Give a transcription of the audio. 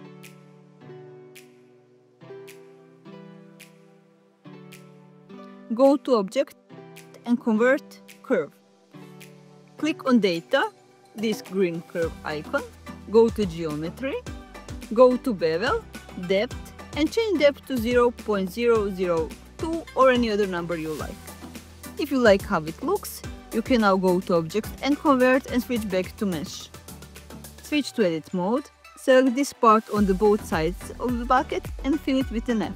Go to Object and convert curve. Click on Data, this green curve icon. Go to Geometry. Go to Bevel, Depth, and change depth to 0.002 or any other number you like. If you like how it looks, you can now go to Object and convert and switch back to Mesh. Switch to Edit mode, select this part on the both sides of the bucket and fill it with an F.